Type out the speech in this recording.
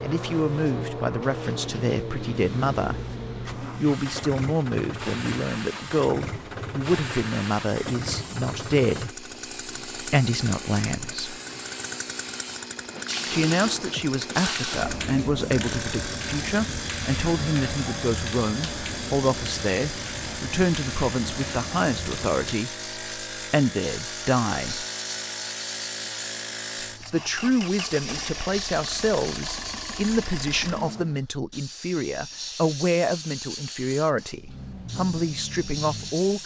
And if you are moved by the reference to their pretty dead mother, you will be still more moved when you learn that the girl who would have been their mother is not dead, and is not Lamb's. She announced that she was Africa and was able to predict the future, and told him that he would go to Rome, hold office there, return to the province with the highest authority, and there die. The true wisdom is to place ourselves in the position of the mental inferior, aware of mental inferiority, humbly stripping off all